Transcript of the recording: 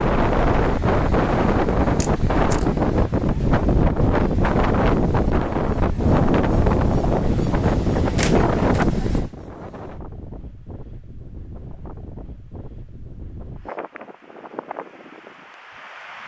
(no speech)